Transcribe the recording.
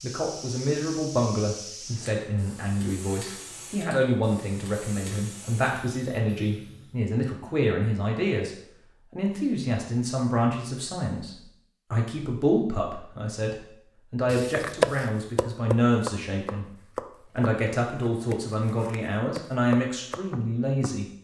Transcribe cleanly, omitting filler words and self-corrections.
Lecoq was a miserable bungler, he said in an angry voice. He had only one thing to recommend him, and that was his energy. He is a little queer in his ideas, an enthusiast in some branches of science. I keep a bull pup, I said, and I object to rows because my nerves are shaken. And I get up at all sorts of ungodly hours, and I am extremely lazy.